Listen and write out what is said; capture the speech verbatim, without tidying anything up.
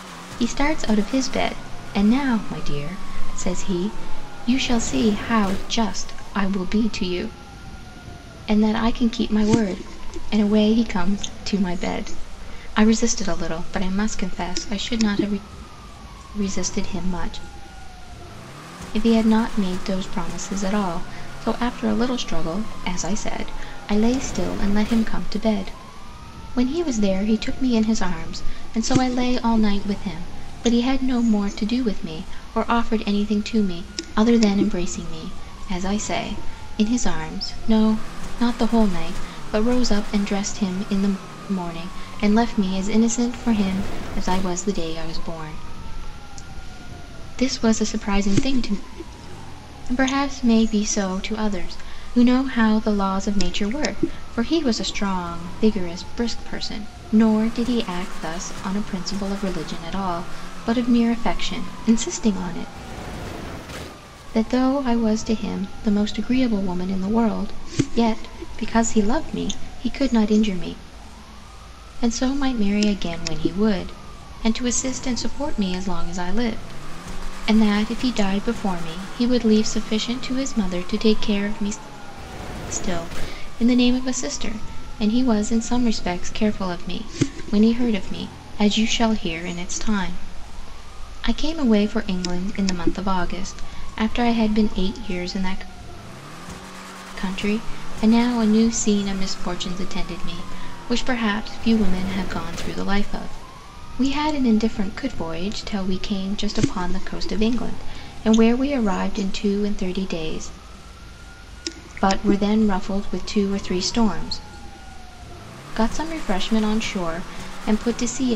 He starts out of his bed, and now, my dear, says he, you shall see how just I will be to you, and that I can keep my word. And away he comes to my bed. I resisted a little, but I must confess I should not have re resisted him much if he had not made those promises at all. So after a little struggle, as I said, I lay still and let him come to bed. When he was there, he took me in his arms, and so I lay all night with him, but he had no more to do with me, or offered anything to me, other than embracing me, as I say, in his arms, no, not the whole night, but rose up and dressed him in the morning, and left me as innocent for him as I was the day I was born. This was a surprising thing to me, and perhaps may be so to others, who know how the laws of nature work, for he was a strong, vigorous, brisk person, nor did he act thus on a principle of religion at all, but of mere affection, insisting on it, that though I was to him the most agreeable woman in the world, yet, because he loved me, he could not injure me, and so might marry again when he would, and to assist and support me as long as I lived, and that if he died before me, he would leave sufficient to his mother to take care of me still, in the name of a sister, and he was in some respects careful of me, when he heard of me, as you shall hear in its time. I came away for England in the month of August, after I had been eight years in that country, and now a new scene of misfortunes attended me, which perhaps few women have gone through the life of. We had an indifferent good voyage till we came just upon the coast of England, and where we arrived in two and thirty days, but were then ruffled with two or three storms. Got some refreshment on shore, and put to sea